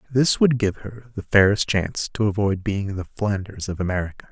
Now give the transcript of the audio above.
This would give her the fairest chance to avoid being the Flanders of America.